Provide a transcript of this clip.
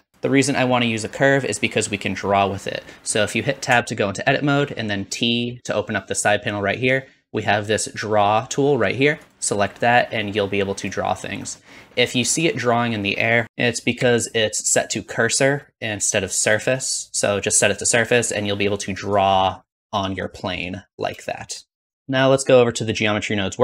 The reason I want to use a curve is because we can draw with it. So if you hit tab to go into edit mode and then T to open up the side panel right here, we have this draw tool right here. Select that and you'll be able to draw things. If you see it drawing in the air, it's because it's set to cursor instead of surface. So just set it to surface and you'll be able to draw on your plane like that. Now let's go over to the geometry nodes